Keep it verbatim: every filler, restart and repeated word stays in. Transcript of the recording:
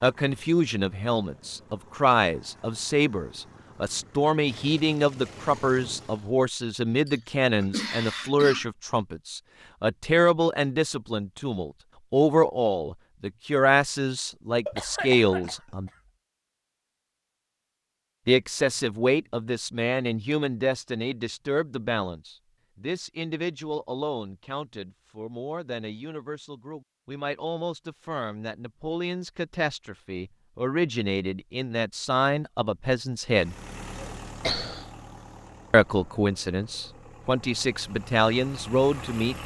A confusion of helmets, of cries, of sabers, a stormy heaving of the cruppers of horses amid the cannons and the flourish of trumpets, a terrible and disciplined tumult. Over all, the cuirasses like the scales. Um, the excessive weight of this man in human destiny disturbed the balance. This individual alone counted for more than a universal group. We might almost affirm that Napoleon's catastrophe originated in that sign of a peasant's head. Miracle coincidence. Twenty-six battalions rode to meet